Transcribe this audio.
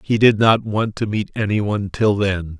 He did not want to meet anyone till then.